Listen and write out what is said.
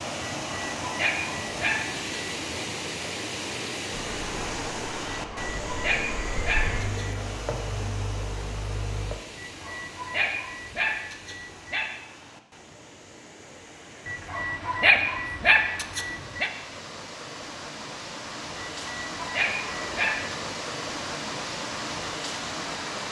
(no speech)